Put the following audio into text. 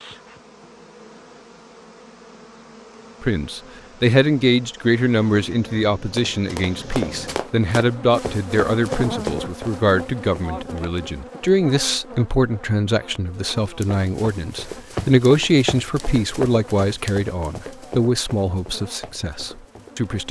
Prince. They had engaged greater numbers into the opposition against peace than had adopted their other principles with regard to government and religion. During this important transaction of the self-denying ordinance, the negotiations for peace were likewise carried on, though with small hopes of success. Superstition